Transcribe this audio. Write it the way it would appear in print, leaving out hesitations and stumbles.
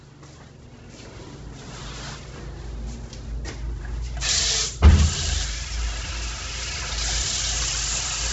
(no speech)